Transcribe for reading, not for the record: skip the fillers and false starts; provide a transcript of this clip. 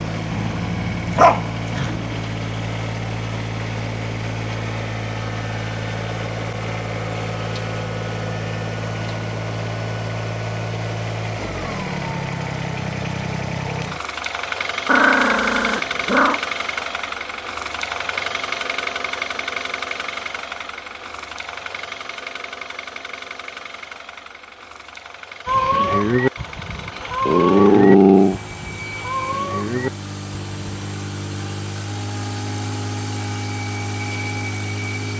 (no speech)